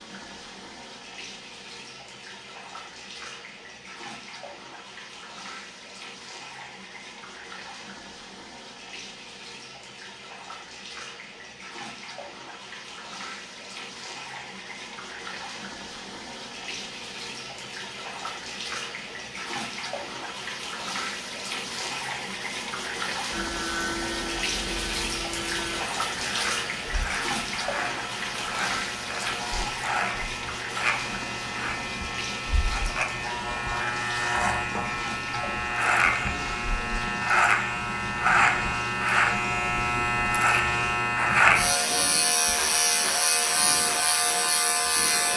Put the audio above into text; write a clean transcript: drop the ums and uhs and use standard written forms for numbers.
(no speech)